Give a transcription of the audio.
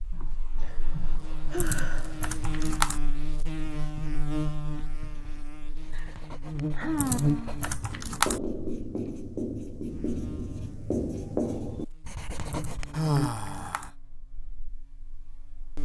(no speech)